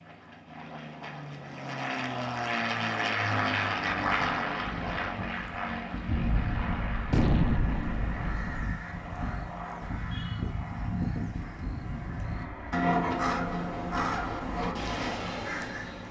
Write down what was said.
(no speech)